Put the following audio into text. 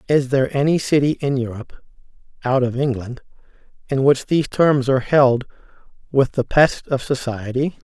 Is there any city in Europe, out of England, in which these terms are held with the best of society?